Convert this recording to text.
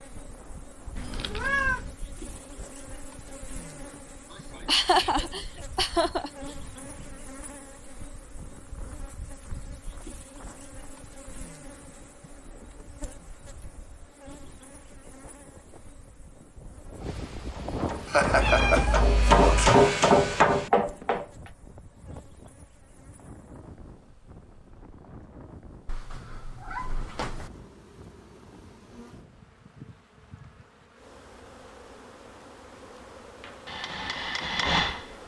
(no speech)